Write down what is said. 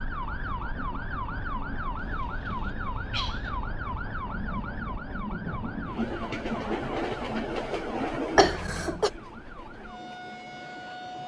(no speech)